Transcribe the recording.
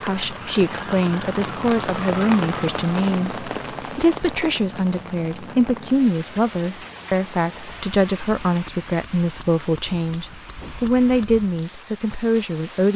"Hush!" she exclaimed at this chorus of Hibernian Christian names. "It is Patricia's undeclared, impecunious lover." Fairfax, to judge of her honest regret in this wilful change; for when they did meet, her composure was odious.